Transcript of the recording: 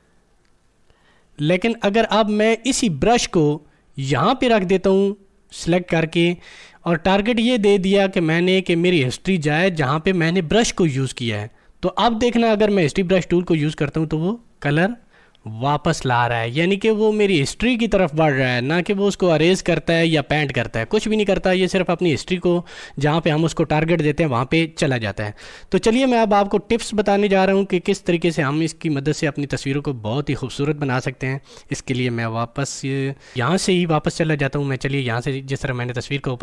लेकिन अगर अब मैं इसी ब्रश को यहाँ पे रख देता हूँ सिलेक्ट करके, और टारगेट ये दे दिया कि मैंने कि मेरी हिस्ट्री जाए जहाँ पे मैंने ब्रश को यूज़ किया है, तो अब देखना अगर मैं हिस्ट्री ब्रश टूल को यूज़ करता हूँ तो वो कलर वापस ला रहा है, यानी कि वो मेरी हिस्ट्री की तरफ बढ़ रहा है, ना कि वो उसको अरेज करता है या पेंट करता है, कुछ भी नहीं करता। ये सिर्फ अपनी हिस्ट्री को जहाँ पे हम उसको टारगेट देते हैं वहाँ पे चला जाता है। तो चलिए मैं अब आपको टिप्स बताने जा रहा हूँ कि किस तरीके से हम इसकी मदद से अपनी तस्वीरों को बहुत ही खूबसूरत बना सकते हैं। इसके लिए मैं वापस यहाँ से ही वापस चला जाता हूँ मैं। चलिए यहाँ से जिस तरह मैंने तस्वीर को